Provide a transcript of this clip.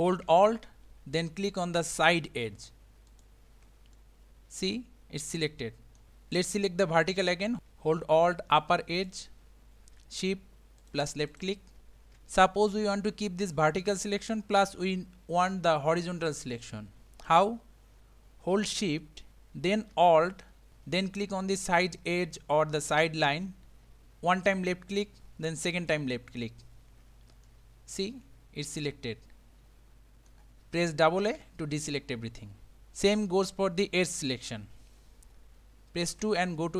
hold Alt, then click on the side edge. See, it's selected. Let's select the vertical again. Hold Alt, upper edge, Shift plus left click. Suppose we want to keep this vertical selection plus we want the horizontal selection. How? Hold Shift, then Alt, then click on the side edge or the side line. One time left click, then second time left click. See, it's selected. Press AA to deselect everything. Same goes for the edge selection. Press 2 and go to